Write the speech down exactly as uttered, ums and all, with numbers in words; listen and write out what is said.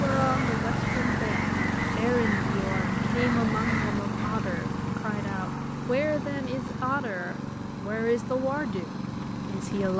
Whereon the western band, Arinbjorn, came among them of Otter, cried out, "Where then is Otter? Where is the Warduk? Is he alive?"